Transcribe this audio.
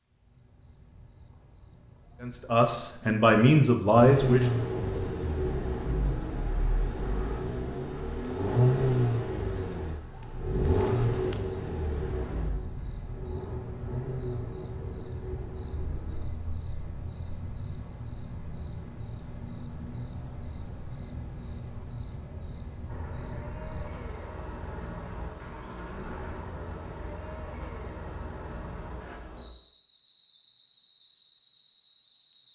Against us, and by means of lies wished